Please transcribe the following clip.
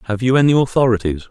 Have you any authorities?